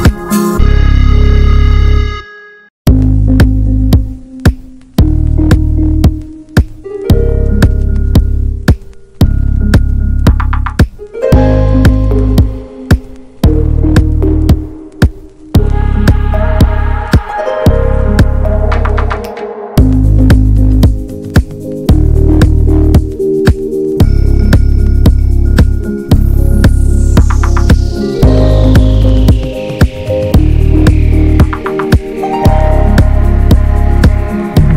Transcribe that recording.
(no speech)